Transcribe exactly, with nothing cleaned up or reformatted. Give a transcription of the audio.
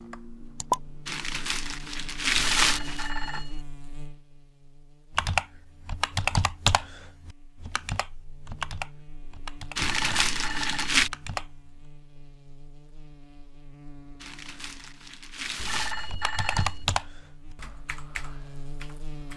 (no speech)